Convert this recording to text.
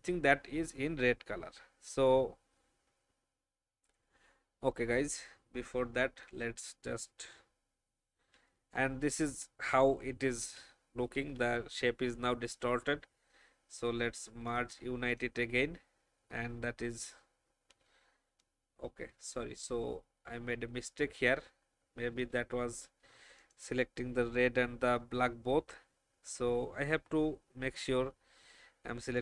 think that is in red color. So okay guys, before that let's just, and this is how it is looking. The shape is now distorted, so let's merge, unite it again, and that is okay. Sorry, so I made a mistake here. Maybe that was selecting the red and the black both, so I have to make sure I'm selecting